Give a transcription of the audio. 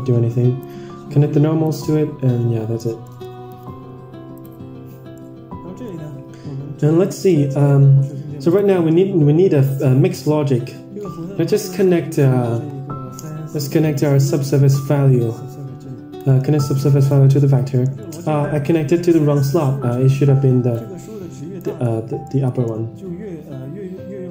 do anything. Connect the normals to it, and yeah, that's it. And let's see. So right now we need a mixed logic. Let's just connect. Let's connect our subsurface value. Connect subsurface value to the vector. I connected to the wrong slot. It should have been the upper one.